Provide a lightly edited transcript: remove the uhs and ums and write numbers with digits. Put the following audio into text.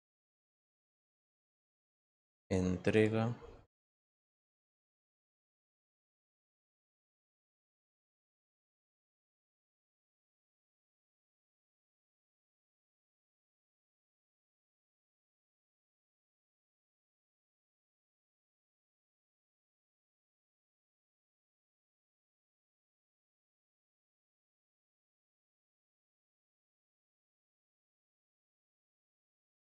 entrega